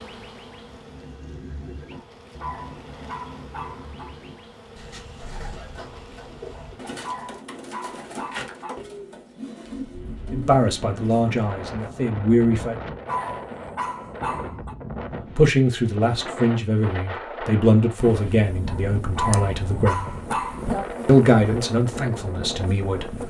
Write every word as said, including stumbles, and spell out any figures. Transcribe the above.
Embarrassed by the large eyes and the thin, weary face. Pushing through the last fringe of evergreen, they blundered forth again into the open twilight of the grove. Ill guidance and unthankfulness to meward,